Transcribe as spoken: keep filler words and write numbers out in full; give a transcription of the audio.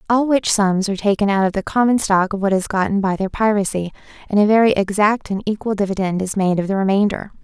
all which sums are taken out of the common stock of what is gotten by their piracy, and a very exact and equal dividend is made of the remainder.